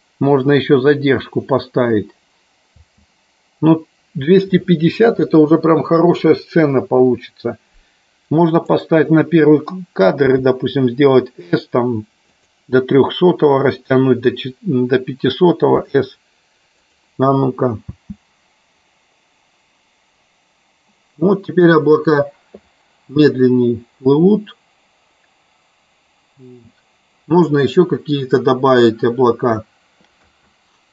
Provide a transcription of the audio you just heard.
Можно еще задержку поставить. Ну, 250 это уже прям хорошая сцена получится. Можно поставить на первый кадр и, допустим, сделать S там до 300 растянуть, до 500 S. А ну-ка. Вот теперь облака медленнее плывут. Можно еще какие-то добавить облака.